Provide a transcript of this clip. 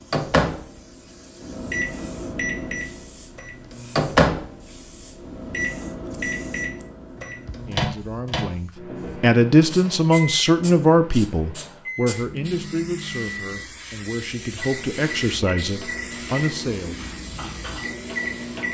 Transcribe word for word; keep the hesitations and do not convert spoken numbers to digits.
Hands at arm's length, at a distance among certain of our people, where her industry would serve her, and where she could hope to exercise it, unassailed.